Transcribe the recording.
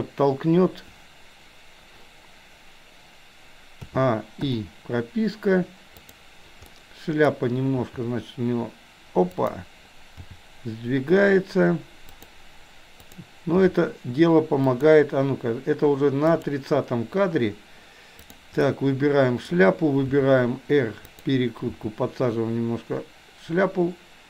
подтолкнет и прописка. Шляпа немножко, значит, у него, опа, сдвигается. Но это дело помогает. А ну-ка, это уже на 30-м кадре. Так, выбираем шляпу, выбираем R, перекрутку, подсаживаем немножко шляпу.